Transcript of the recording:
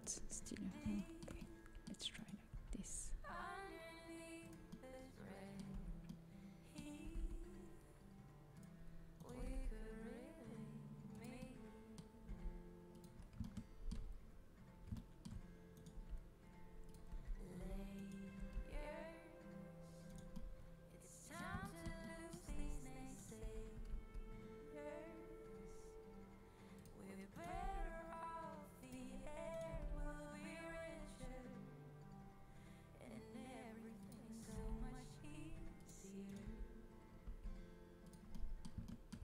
Still. Okay, let's try like this.